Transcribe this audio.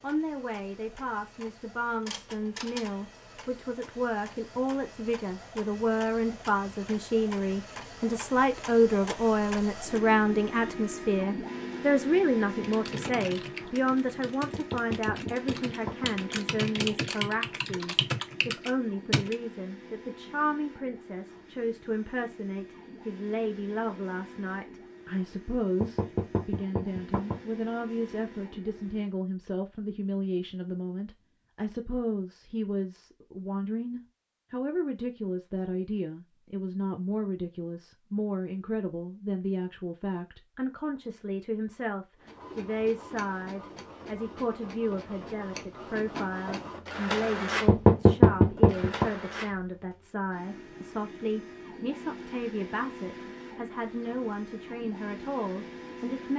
On their way they passed Mr. Barmston's mill, which was at work in all its vigour with a whir and buzz of machinery, and a slight odour of oil in its surrounding atmosphere. There is really nothing more to say, beyond that I want to find out everything I can concerning these Araxes, if only for the reason that the charming princess chose to impersonate his lady love last night. "I suppose," began Danton, with an obvious effort to disentangle himself from the humiliation of the moment, "I suppose he was wandering?" However ridiculous that idea, it was not more ridiculous, more incredible than the actual fact. Unconsciously to himself, Gervase sighed as he caught a view of her delicate profile, and Lady Fulke's sharp ears heard the sound of that sigh. Softly, Miss Octavia Bassett has had no one to train her at all, and it